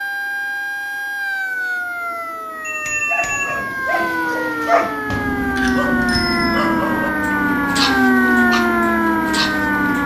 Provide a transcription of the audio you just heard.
(no speech)